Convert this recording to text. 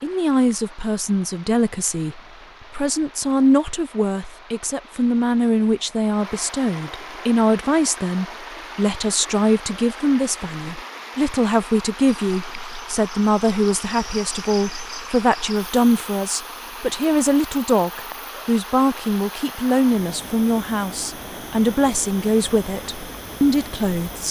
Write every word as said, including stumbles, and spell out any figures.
In the eyes of persons of delicacy, presents are not of worth except from the manner in which they are bestowed. In our advice, then, let us strive to give them this value. Little have we to give you, said the mother, who was the happiest of all, for that you have done for us. But here is a little dog, whose barking will keep loneliness from your house, and a blessing goes with it. Splendid clothes,